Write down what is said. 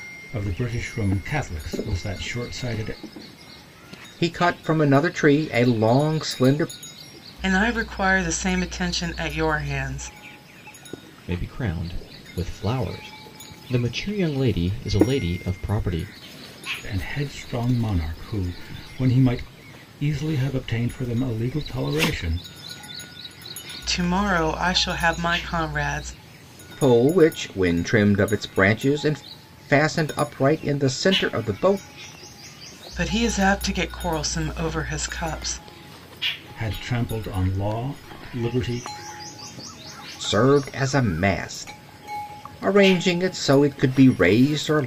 of the British Roman Catholics was that short-sighted. He cut from another tree a long, slender... And I require the same attention at your hands. May be crowned with flowers. The mature young lady is a lady of property. And headstrong monarch who, when he might easily have obtained for them a legal toleration. Tomorrow I shall have my comrades. Pole which, when trimmed of its branches and fastened upright in the center of the boat. But he is apt to get quarrelsome over his cups. Had trampled on law, liberty. Served as a mast, arranging it so it could be raised or